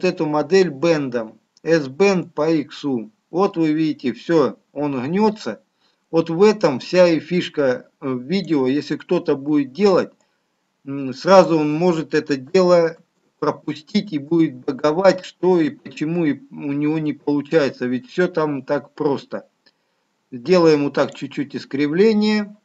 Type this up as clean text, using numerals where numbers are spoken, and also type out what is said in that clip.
эту модель бендом. S-бенд по X. Вот вы видите, все, он гнется. Вот в этом вся и фишка видео. Если кто-то будет делать, сразу он может это дело пропустить и будет баговать, что и почему и у него не получается. Ведь все там так просто. Сделаем вот так чуть-чуть искривление.